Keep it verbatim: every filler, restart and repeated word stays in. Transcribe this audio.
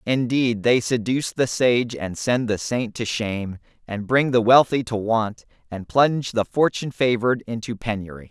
Indeed, they seduce the sage and send the saint to shame, and bring the wealthy to want, and plunge the fortune-favored into penury.